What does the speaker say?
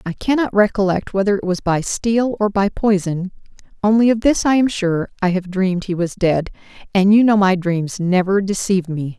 I cannot recollect whether it was by steel or by poison. Only of this I am sure, I have dreamed he was dead, and you know my dreams never deceive me.